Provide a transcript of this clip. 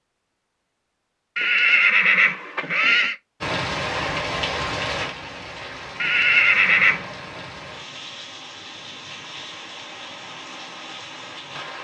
(no speech)